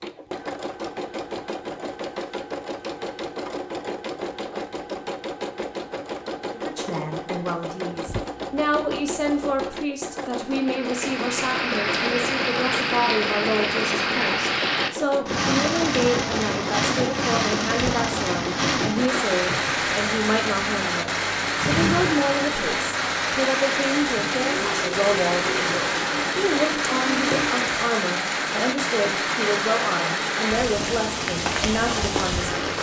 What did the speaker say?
Touch them and well at ease. Now will you send for a priest that we may receive our sacrament and receive the blessed body of our Lord Jesus Christ. So, kneeling gave the knight that stood before him handed that sword, and he saved, and he might not harm him. So they rode more in the pace, so that they came to a fair castle well walled and rich. He looked on his armour, and understood he was well armed, and therewith blessed him, and mounted upon his horse.